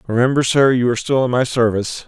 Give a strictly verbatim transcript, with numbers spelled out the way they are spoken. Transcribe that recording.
Remember, sir, you are still in my service.